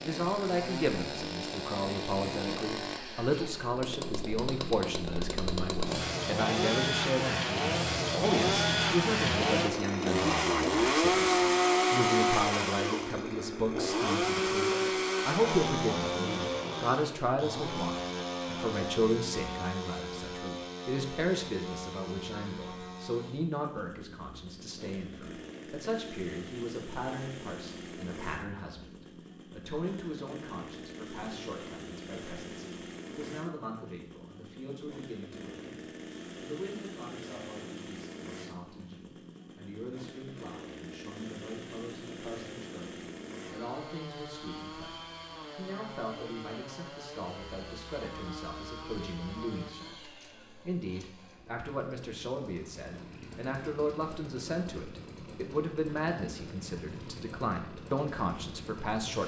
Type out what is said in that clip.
It is all that I can give them, said Mr. Crawley apologetically. A little scholarship is the only fortune that has come in my way, and I endeavour to share that. Oh yes, you've nothing to let this young gentleman quiet, said Lucy, moving a pile of lightly coverless books onto the table. I hope you'll forgive me, William. God has tried us with wine, and for my children's sake I am glad of such relief. It is parish business about which I am going, so it need not irk his conscience to stay in for me. At such period he was a pattern parson and a pattern husband, atoning to his own conscience for past shortcomings by present zeal. It was now the month of April, and the fields were beginning to look green. The wind had thought itself out of the east and was soft in June, and the early spring flowers were showing their bright colors in the parsonage garden, and all things were sweet and pleasant. He now felt that he might accept the stall without discredit to himself as a clergyman in doing so. Indeed, after what Mr. Sowerby had said, and after Lord Lufton's assent to it, it would have been madness, he considered, to decline it. His own conscience for past shortcomings